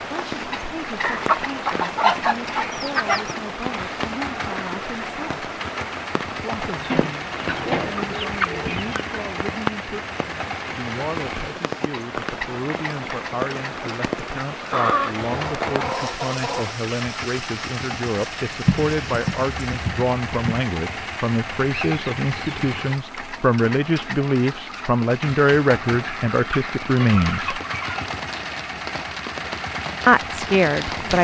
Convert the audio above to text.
Why should he pay her such attention as to make her quarrel with my brother to him far off himself? What is he? The Warlow tells you that the Peruvians were Aryan electoparent stock long before the Teutonic or Hellenic races entered Europe is supported by arguments drawn from language, from the traces of institutions, from religious beliefs, from legendary records, and artistic remains. Not scared, but